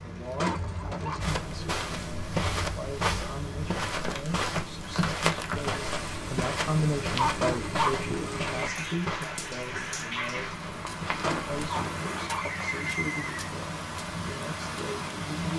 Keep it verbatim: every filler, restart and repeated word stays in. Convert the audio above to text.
Combination by virtue of capacity, associated with the next stage.